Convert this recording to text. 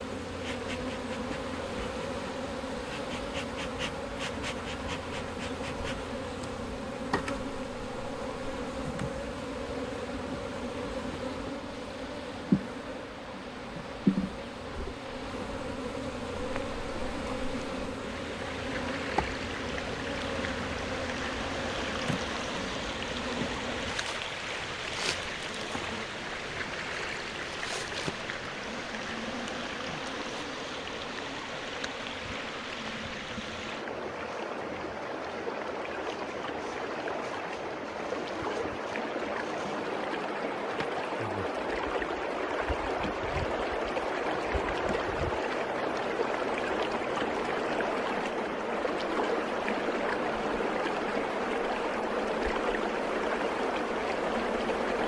(no speech)